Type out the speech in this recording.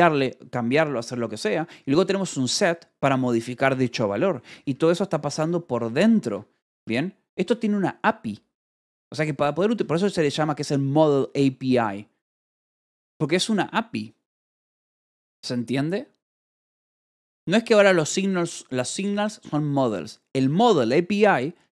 cambiarlo, hacer lo que sea. Y luego tenemos un set para modificar dicho valor. Y todo eso está pasando por dentro. ¿Bien? Esto tiene una API. O sea que para poder utilizar, por eso se le llama que es el Model API. Porque es una API. ¿Se entiende? No es que ahora los signals son models. El Model API